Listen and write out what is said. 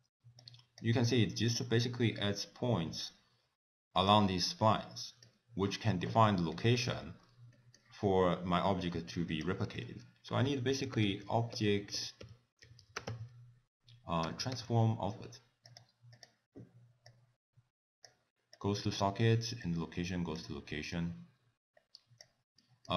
you can see it just basically adds points along these spines, which can define the location for my object to be replicated. So I need basically object transform output goes to socket and location goes to location.